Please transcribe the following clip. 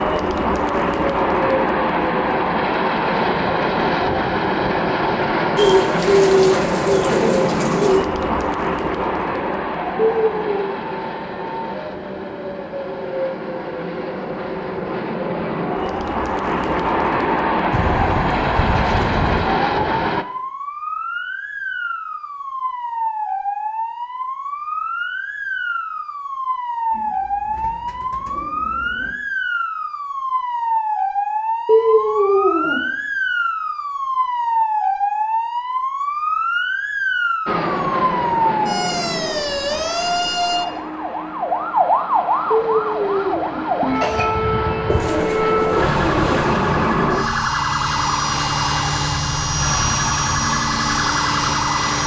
(no speech)